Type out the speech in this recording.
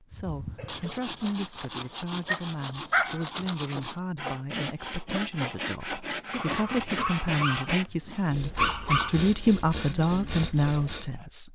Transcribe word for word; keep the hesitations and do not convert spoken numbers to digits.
So, interestingly study the charge of a man who was lingering hard by in expectation of the job. He suffered his companion to take his hand, and to lead him up the dark and narrow stairs.